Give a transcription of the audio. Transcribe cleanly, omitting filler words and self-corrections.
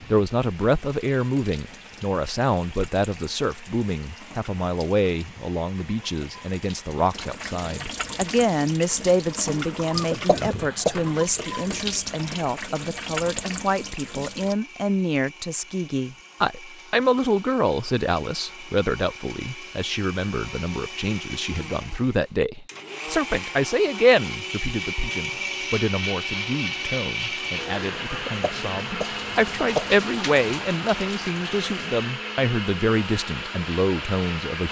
There was not a breath of air moving, nor a sound but that of the surf booming half a mile away along the beaches and against the rocks outside. Again, Miss Davidson began making efforts to enlist the interest and help of the colored and white people in and near Tuskegee. I'm a little girl, said Alice, rather doubtfully, as she remembered the number of changes she had gone through that day. Serpent, I say again, repeated the pigeon, but in a more subdued tone, and added with a kind of sob, I've tried every way, and nothing seems to suit them. I heard the very distant and low tones of a